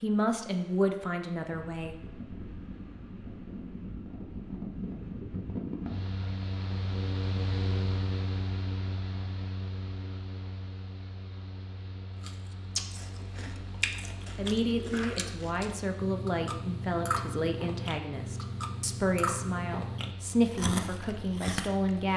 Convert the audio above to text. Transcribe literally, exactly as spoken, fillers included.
He must and would find another way. Immediately, its wide circle of light enveloped his late antagonist. Spurious smile, sniffing for cooking by stolen gas.